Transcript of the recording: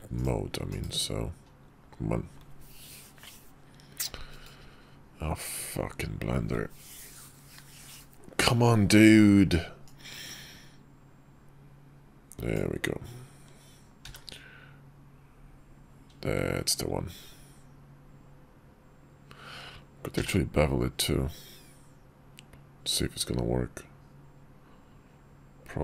mode, I mean, so come on. Oh, fucking Blender. Come on, dude. There we go. That's the one. Could actually bevel it too. See if it's gonna work.